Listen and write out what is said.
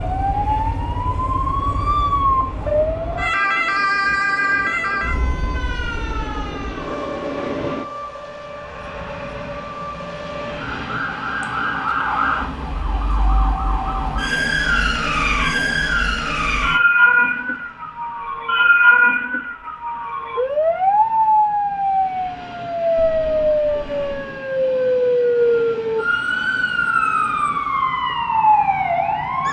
(no speech)